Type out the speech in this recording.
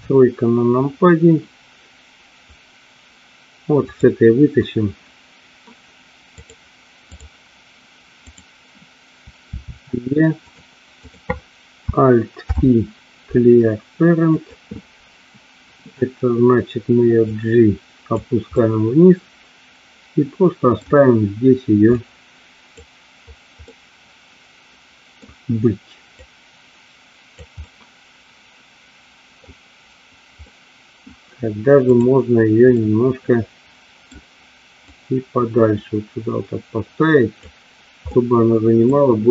Тройка на нампаде. Вот с этой вытащим. Alt-P Clear Parent. Это значит мы ее G опускаем вниз и просто оставим здесь ее быть. Даже можно ее немножко и подальше вот сюда вот так поставить, чтобы она занимала